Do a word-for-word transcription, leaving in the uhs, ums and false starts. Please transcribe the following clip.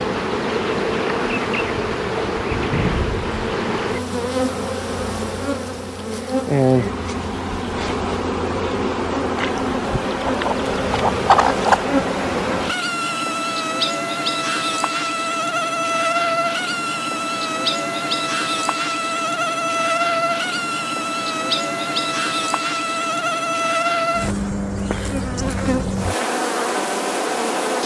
And